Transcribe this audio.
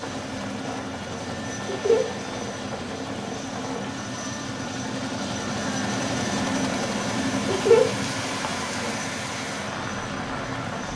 (no speech)